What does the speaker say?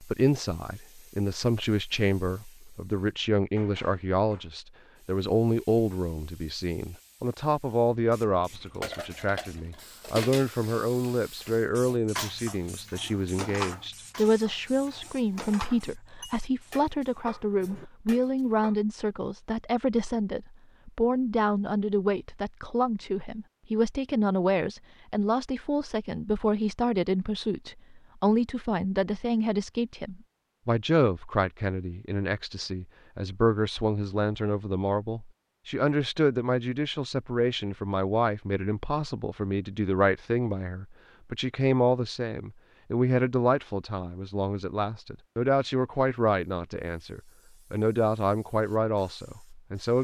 But inside, in the sumptuous chamber of the rich young English archaeologist, there was only old Rome to be seen. On the top of all the other obstacles which attracted me, I learned from her own lips very early in the proceedings that she was engaged. There was a shrill scream from Peter as he fluttered across the room, wheeling round in circles that ever descended, borne down under the weight that clung to him. He was taken unawares, and lost a full second before he started in pursuit, only to find that the thing had escaped him. "By Jove!" cried Kennedy in an ecstasy, as Burger swung his lantern over the marble. She understood that my judicial separation from my wife made it impossible for me to do the right thing by her, but she came all the same, and we had a delightful time as long as it lasted. No doubt you were quite right not to answer, and no doubt I'm quite right also, and so